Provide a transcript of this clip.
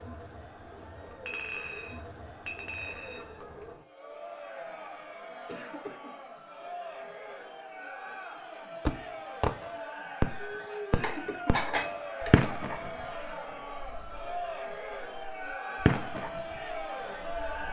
(no speech)